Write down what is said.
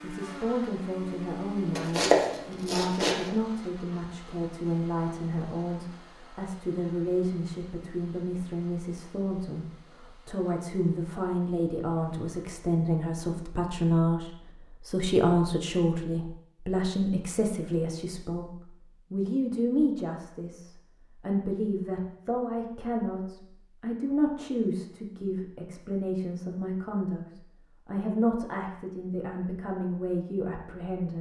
Mrs. Borden thought in her own mind that Margaret had not taken much care to enlighten her aunt as to the relationship between the Mr. and Mrs. Thornton, towards whom the fine lady aunt was extending her soft patronage, so she answered shortly, blushing excessively as she spoke, "Will you do me justice, and believe that though I cannot, I do not choose to give explanations of my conduct, I have not acted in the unbecoming way you apprehended?